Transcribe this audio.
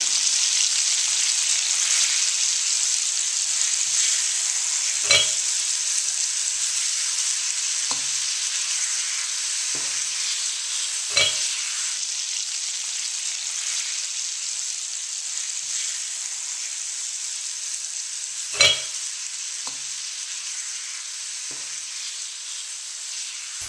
(no speech)